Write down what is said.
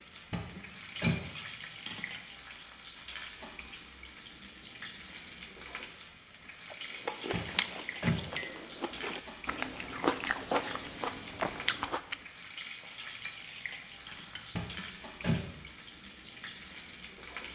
(no speech)